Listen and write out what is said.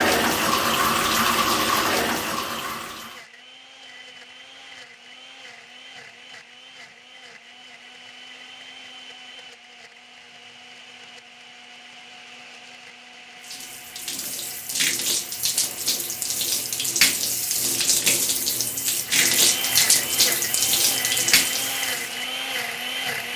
(no speech)